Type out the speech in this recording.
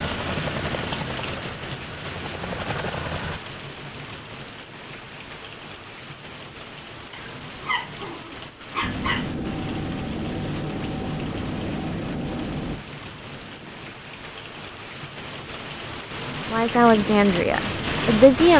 Why is Alexandria? The busy